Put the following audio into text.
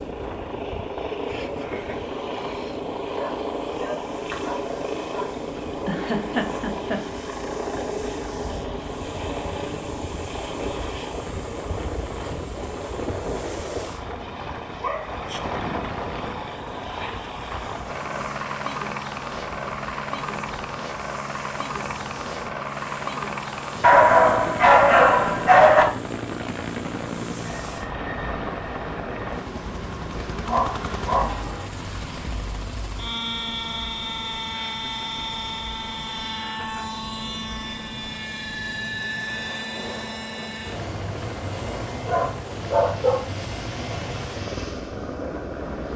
(no speech)